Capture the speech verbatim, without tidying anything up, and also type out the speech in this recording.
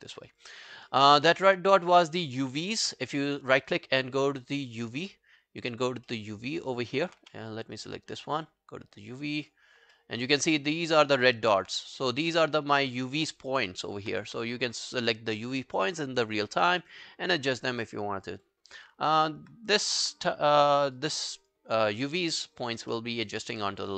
this way. Uh, that red dot was the U Vs. If you right click and go to the U V, you can go to the U V over here, and let me select this one, go to the U V, and you can see these are the red dots. So these are the my U V's points over here. So you can select the U V points in the real time and adjust them if you want to. Uh, this uh, this uh, U V's points will be adjusting onto the